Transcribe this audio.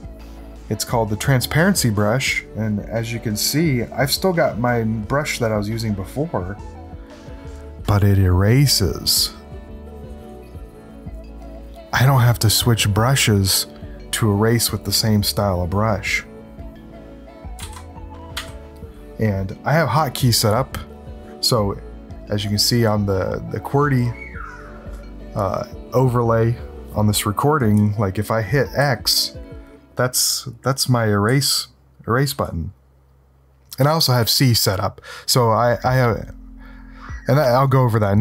It's called the transparency brush, and as you can see, I've still got my brush that I was using before, but it erases. I don't have to switch brushes to erase with the same style of brush. And I have hotkeys set up, so as you can see on the QWERTY overlay on this recording, like if I hit X, that's my erase button. And I also have C set up, so I'll go over that